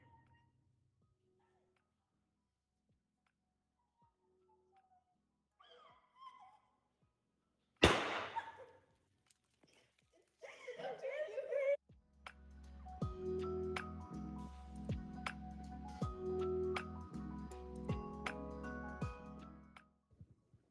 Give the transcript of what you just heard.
(no speech)